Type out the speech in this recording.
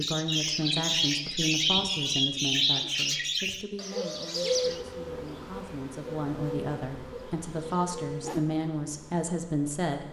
regarding the transactions between the Fosters and this manufacturer, which to be known only in the confidence of one or the other. And to the Fosters, the man was, as has been said,